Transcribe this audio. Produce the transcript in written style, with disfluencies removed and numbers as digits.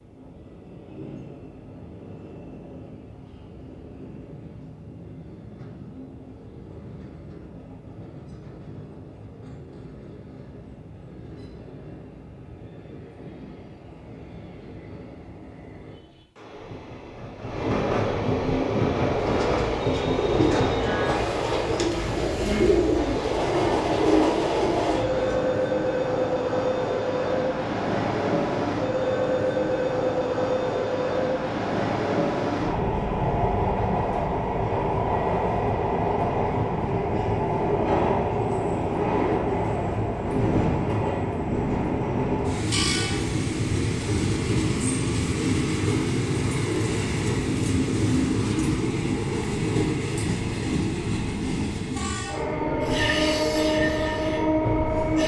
(no speech)